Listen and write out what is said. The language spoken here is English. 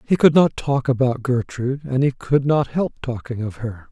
He could not talk about Gertrude, and he could not help talking of her.